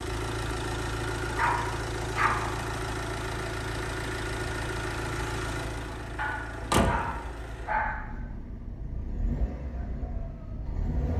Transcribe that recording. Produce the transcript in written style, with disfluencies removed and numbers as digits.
(no speech)